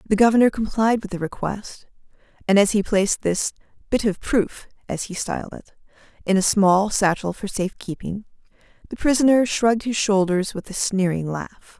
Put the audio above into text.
The governor complied with the request, and as he placed this bit of proof, as he styled it, in a small satchel for safekeeping, the prisoner shrugged his shoulders with a sneering laugh.